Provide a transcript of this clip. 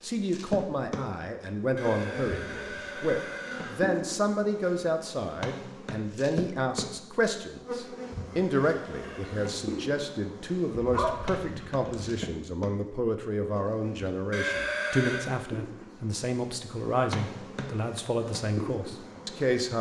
Celia caught my eye and went on hurriedly. Well, then somebody goes outside, and then he asks questions. Indirectly, it has suggested two of the most perfect compositions among the poetry of our own generation. 2 minutes after, and the same obstacle arising, the lads followed the same course. Case